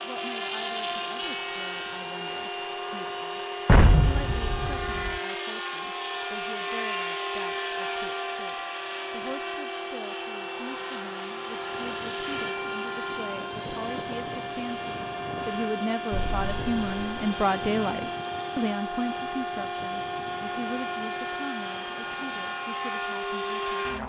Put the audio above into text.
He would never have thought of humoring in broad daylight, really on points of construction, as he would have used a comrade or tutor who should have happened to be talking